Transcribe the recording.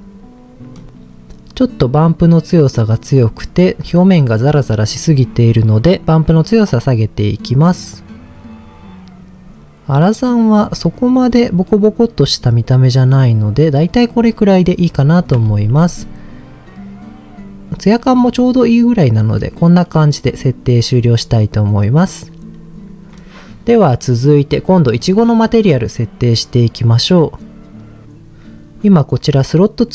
ちょっとバンプの強さが強くて表面がザラザラしすぎているのでバンプの強さ下げていきます。アラザンはそこまでボコボコっとした見た目じゃないのでだいたいこれくらいでいいかなと思います。ツヤ感もちょうどいいぐらいなのでこんな感じで設定終了したいと思います。では続いて今度イチゴのマテリアル設定していきましょう。今こちらスロット